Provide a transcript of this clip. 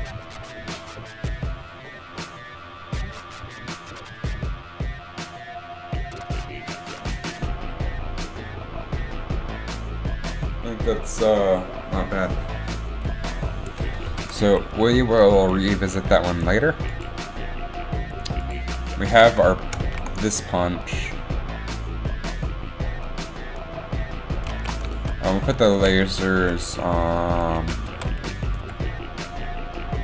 I think that's not bad. So we will revisit that one later. We have this punch. We'll put the lasers on.